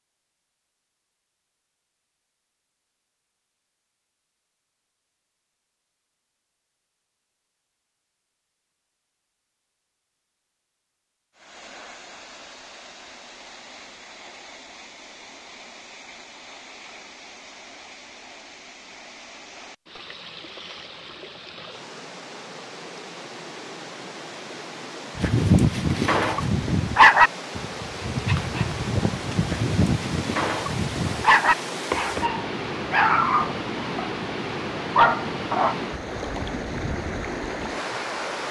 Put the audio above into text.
(no speech)